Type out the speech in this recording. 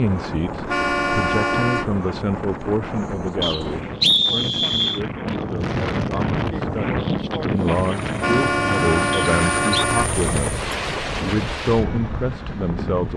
seats projecting from the central portion of the gallery, furnished with windows and dominant studies in large gilt medals of antique awkwardness, which so impressed themselves